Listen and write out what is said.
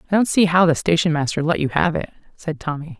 I don't see how the station master let you have it, said Tommy.